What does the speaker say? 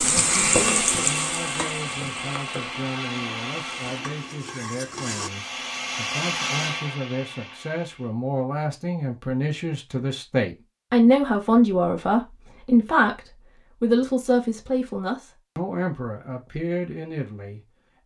Vibrations of their claims. The consequences of their success were more lasting and pernicious to the state. I know how fond you are of her. In fact, with a little surface playfulness, no emperor appeared in Italy